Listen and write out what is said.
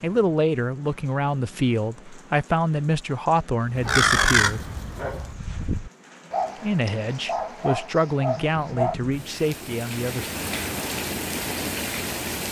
A little later, looking around the field, I found that Mr. Hawthorne had disappeared. Anna Hedge was struggling gallantly to reach safety on the other side.